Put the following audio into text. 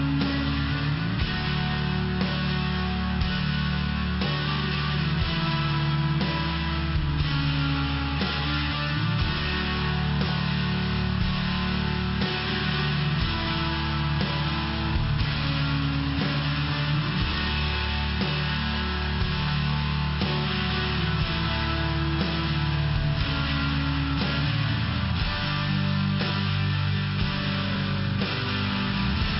(no speech)